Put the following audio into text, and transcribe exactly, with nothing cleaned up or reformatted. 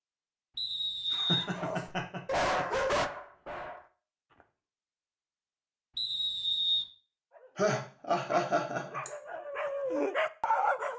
Ha ha ha ha ha.